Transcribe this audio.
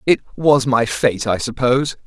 It was my fate, I suppose.